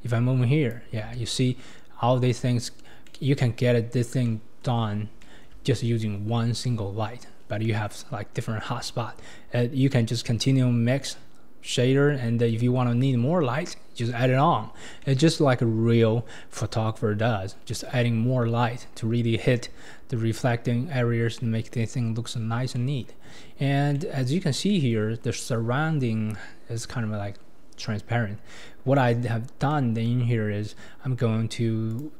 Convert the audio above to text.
If I move here, yeah, you see all these things, you can get this thing done just using one single light, but you have like different hotspot. You can just continue mix shader, and if you want to need more light, just add it on. It's just like a real photographer does, just adding more light to really hit the reflecting areas and make the thing look so nice and neat. And as you can see here, the surrounding is kind of like transparent. What I have done in here is I'm going to